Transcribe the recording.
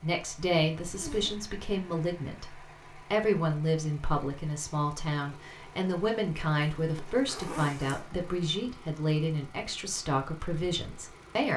Next day, the suspicions became malignant. Everyone lives in public in a small town, and the womenkind were the first to find out that Brigitte had laid in an extra stock of provisions.